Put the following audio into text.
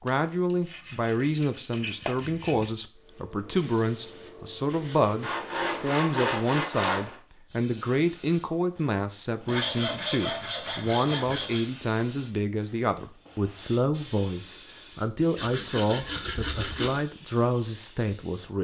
Gradually, by reason of some disturbing causes, a protuberance, a sort of bud, forms at one side, and the great inchoate mass separates into two, one about 80 times as big as the other. With slow voice, until I saw that a slight drowsy state was reached.